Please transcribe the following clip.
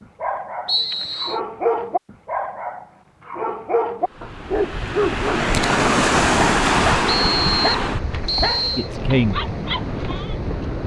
It's king.